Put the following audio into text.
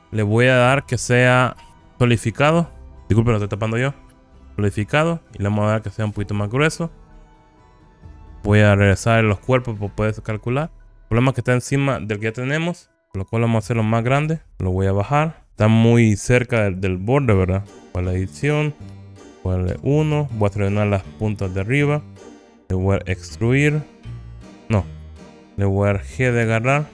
Le voy a dar que sea solidificado. Disculpen, lo estoy tapando yo. Solidificado. Y le vamos a dar que sea un poquito más grueso. Voy a regresar los cuerpos para poder calcular. El problema es que está encima del que ya tenemos. Por lo cual vamos a hacerlo más grande. Lo voy a bajar. Está muy cerca del borde, ¿verdad? Para la edición. Voy a darle 1. Voy a seleccionar las puntas de arriba. Le voy a extruir. No. Le voy a dar G de agarrar.